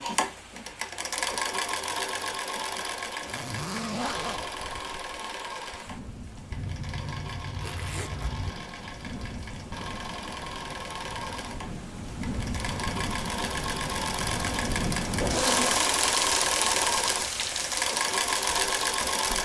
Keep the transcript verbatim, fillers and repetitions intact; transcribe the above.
(no speech)